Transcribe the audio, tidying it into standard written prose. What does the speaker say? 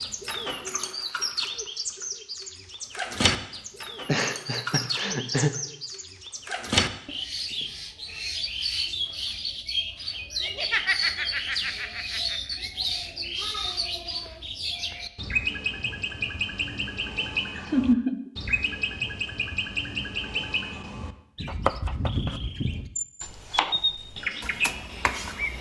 (no speech)